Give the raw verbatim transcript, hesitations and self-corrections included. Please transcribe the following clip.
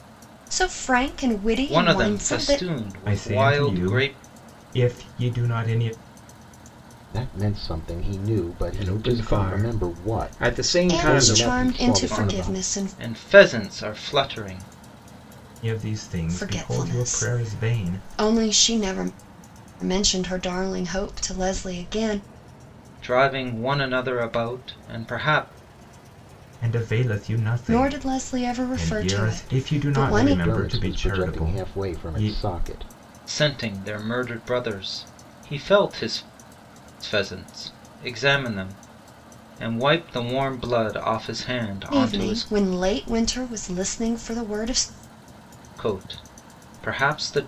So frank and witty One and of them festooned with I say wild you, grape. If ye do not any... That meant something he knew, but he just couldn't remember what. At the same time, is charmed into forgiveness and... and pheasants are fluttering. Any of these things, behold your prayer is vain. Only she never mentioned her darling hope to Leslie again. Driving one another about, and perhaps... And availeth you nothing. Nor did Leslie ever refer to it. If you do not remember to be charitable, halfway from its socket. Scenting their murdered brothers, he felt his pheasants, examined them, and wiped the warm blood off his hand onto his when late winter was listening for the word of coat. Perhaps the